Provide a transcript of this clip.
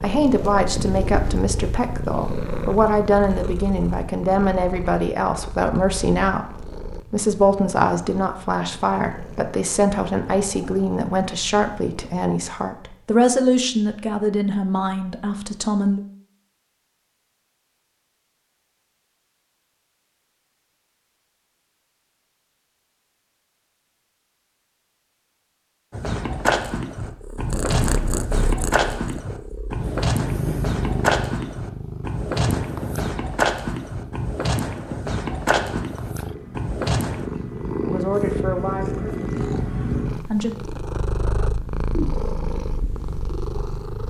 I ain't obliged to make up to Mr. Peck, though, for what I'd done in the beginning by condemning everybody else without mercy now. Mrs. Bolton's eyes did not flash fire, but they sent out an icy gleam that went as sharply to Annie's heart. The resolution that gathered in her mind after Tom and was ordered for a wide and